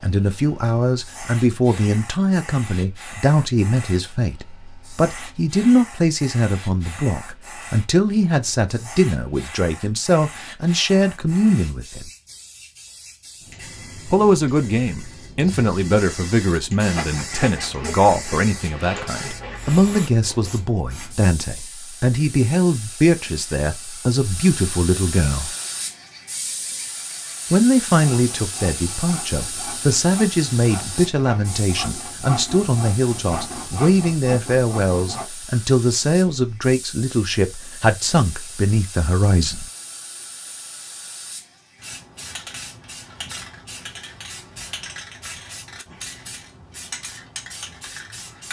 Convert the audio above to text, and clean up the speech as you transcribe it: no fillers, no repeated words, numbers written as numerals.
and in a few hours, and before the entire company, Doughty met his fate. But he did not place his head upon the block until he had sat at dinner with Drake himself and shared communion with him. Polo is a good game, infinitely better for vigorous men than tennis or golf or anything of that kind. Among the guests was the boy, Dante, and he beheld Beatrice there as a beautiful little girl. When they finally took their departure, the savages made bitter lamentation and stood on the hilltops waving their farewells until the sails of Drake's little ship had sunk beneath the horizon.